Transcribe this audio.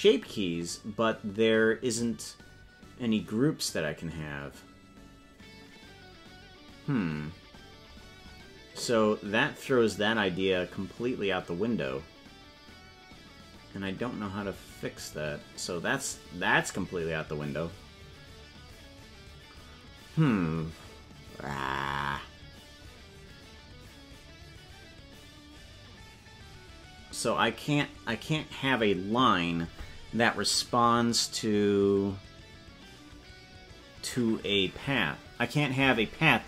shape keys, but there isn't any groups that I can have. So that throws that idea completely out the window. And I don't know how to fix that. So that's completely out the window. So I can't have a line that responds to a path. I can't have a path